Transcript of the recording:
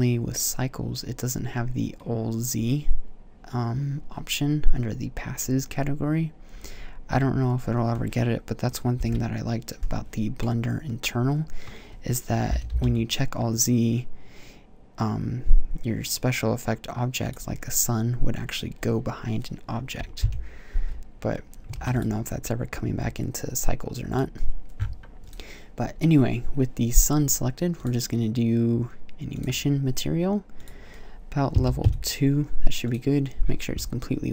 With cycles, it doesn't have the all-Z option under the passes category. I don't know if it'll ever get it, but that's one thing that I liked about the Blender internal, is that when you check all-Z, your special effect objects like a sun would actually go behind an object. But I don't know if that's ever coming back into cycles or not. But anyway, with the sun selected, we're just going to do an emission material about level 2. That should be good. Make sure it's completely